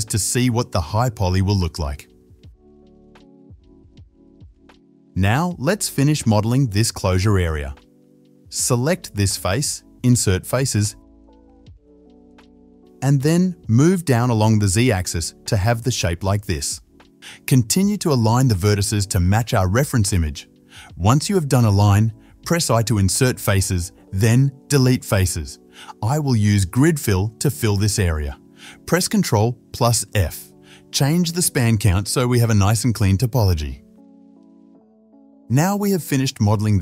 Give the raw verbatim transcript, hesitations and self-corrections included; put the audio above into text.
to see what the high poly will look like. Now let's finish modeling this closure area. Select this face, Insert Faces, and then move down along the Z-axis to have the shape like this. Continue to align the vertices to match our reference image. Once you have done a line, press I to insert faces, then delete faces. I will use Grid Fill to fill this area. Press Control plus F. Change the span count so we have a nice and clean topology. Now we have finished modeling